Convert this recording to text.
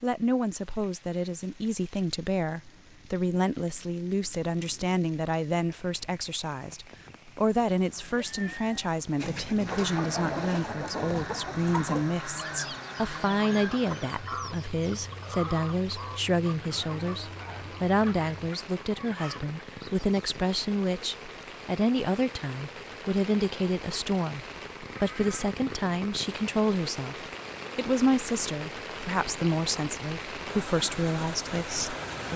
Let no one suppose that it is an easy thing to bear, the relentlessly lucid understanding that I then first exercised, or that in its first enfranchisement the timid vision does not yearn for its old screens and mists. A fine idea, that, of his, said Danglars, shrugging his shoulders. Madame Danglars looked at her husband with an expression which, at any other time, would have indicated a storm, but for the second time she controlled herself. It was my sister, perhaps the more sensitive, who first realized this.